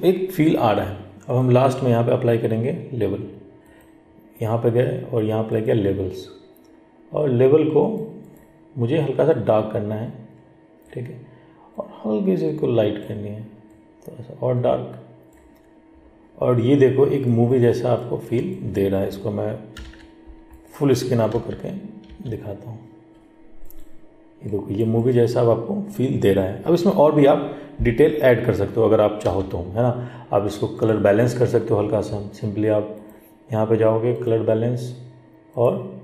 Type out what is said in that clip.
एक फील आ रहा है। अब हम लास्ट में यहाँ पे अप्लाई करेंगे लेवल। यहाँ पे गए और यहाँ अप्लाई किया लेवल्स, और लेवल को मुझे हल्का सा डार्क करना है, ठीक है, और हल्की से इसको लाइट करनी है, थोड़ा सा और डार्क। और ये देखो एक मूवी जैसा आपको फील दे रहा है। इसको मैं फुल स्क्रीन आपको करके दिखाता हूँ। ये देखो ये मूवी जैसा आपको फील दे रहा है। अब इसमें और भी आप डिटेल ऐड कर सकते हो अगर आप चाहो तो, है ना। आप इसको कलर बैलेंस कर सकते हो हल्का सा। सिंपली आप यहाँ पे जाओगे कलर बैलेंस और